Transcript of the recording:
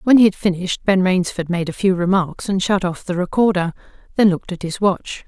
When he had finished, Ben Rainsford made a few remarks and shut off the recorder, then looked at his watch.